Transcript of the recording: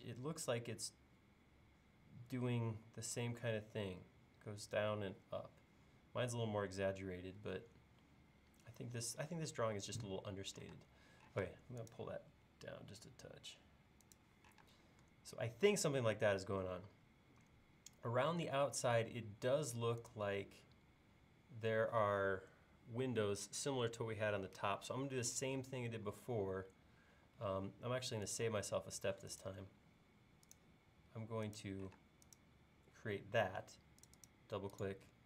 It looks like it's doing the same kind of thing. It goes down and up. Mine's a little more exaggerated, but I think this drawing is just a little understated. Okay, I'm gonna pull that down just a touch. So I think something like that is going on. Around the outside, it does look like there are windows similar to what we had on the top. So I'm gonna do the same thing I did before. I'm actually gonna save myself a step this time. I'm going to create that, double click,